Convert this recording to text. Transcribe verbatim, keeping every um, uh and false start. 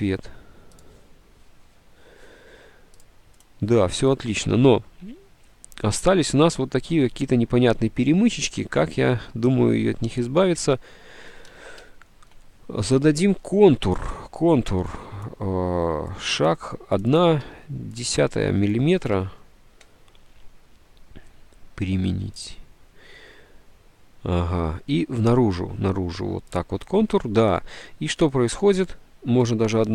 Свет. Да, все отлично, но остались у нас вот такие какие-то непонятные перемычечки. Как я думаю от них избавиться? Зададим контур. Контур. Э, шаг одна десятая миллиметра. Применить. Ага. И в наружу. Наружу. Вот так вот контур. Да. И что происходит? Можно даже одну